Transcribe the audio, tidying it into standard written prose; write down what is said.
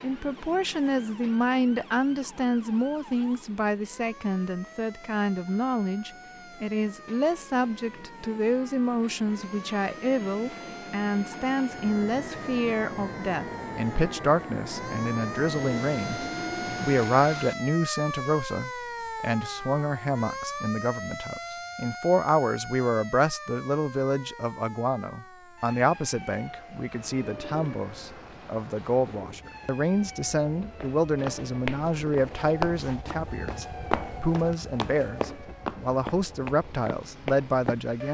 In proportion as the mind understands more things by the second and third kind of knowledge, it is less subject to those emotions which are evil and stands in less fear of death. In pitch darkness and in a drizzling rain, we arrived at New Santa Rosa and swung our hammocks in the government house. In 4 hours we were abreast the little village of Aguano. On the opposite bank we could see the tambos of the gold washer. The rains descend, the wilderness is a menagerie of tigers and tapirs, pumas and bears, while a host of reptiles, led by the gigantic